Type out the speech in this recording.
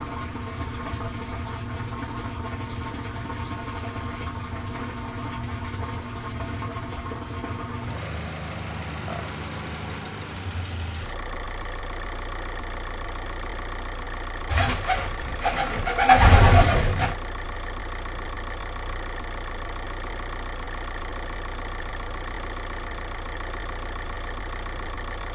(no speech)